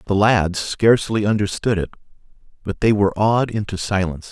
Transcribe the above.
The lads scarcely understood it, but they were awed into silence.